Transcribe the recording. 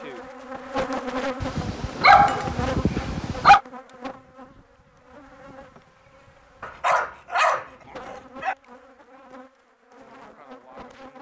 (no speech)